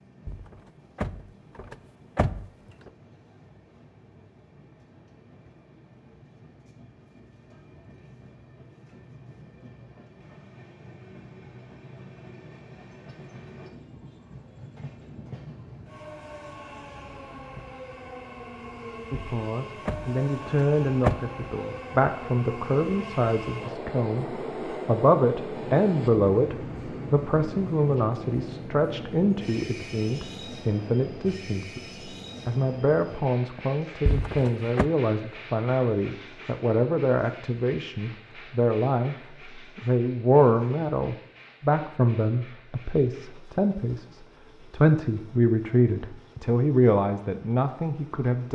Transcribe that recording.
Pause, and then you turn and knock at the door. Back from the curving sides of this cone, above it and below it, the pressing luminosity stretched into, it seemed, infinite distances. As my bare palms clung to the things, I realized with finality that whatever their activation, their life, they were metal. Back from them, a pace, 10 paces, 20, we retreated, until he realized that nothing he could have done